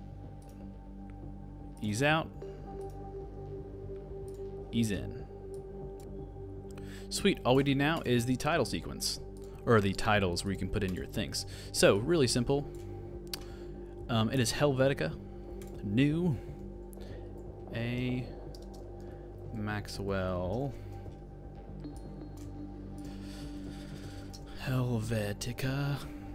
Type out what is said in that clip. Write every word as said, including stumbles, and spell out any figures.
Ease out. Ease in. Sweet, all we need now is the title sequence, or the titles where you can put in your things. So, really simple. Um, it is Helvetica, new, A, Maxwell, Helvetica.